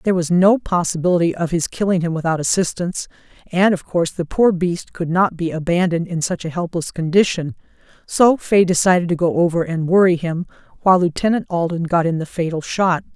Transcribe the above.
There was no possibility of his killing him without assistance, and of course the poor beast could not be abandoned in such a helpless condition. So Fay decided to go over and worry him while Lieutenant Alden got in the fatal shot.